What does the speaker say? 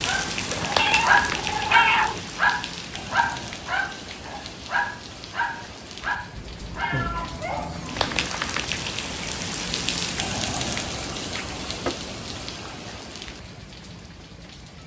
(no speech)